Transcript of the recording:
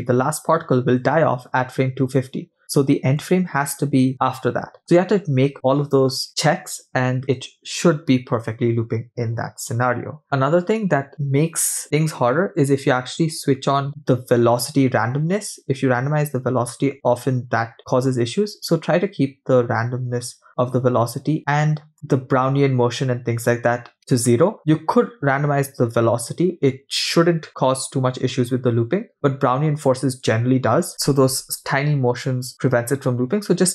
the last particle will die off at frame 250. So the end frame has to be after that. So you have to make all of those checks and it should be perfectly looping in that scenario. Another thing that makes things harder is if you actually switch on the velocity randomness. If you randomize the velocity, often that causes issues. So try to keep the randomness of the velocity and the Brownian motion and things like that to 0. You could randomize the velocity. It shouldn't cause too much issues with the looping, but Brownian forces generally does. So those tiny motions prevents it from looping. So just